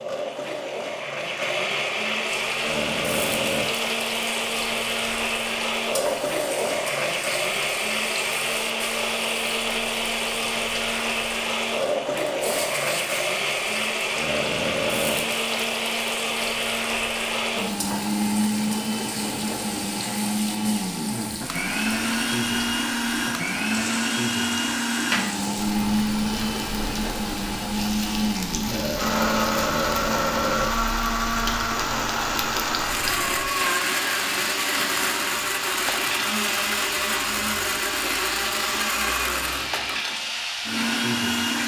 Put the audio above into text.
(no speech)